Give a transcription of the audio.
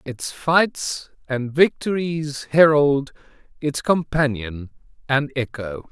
Its fights and victories herald its companion and echo.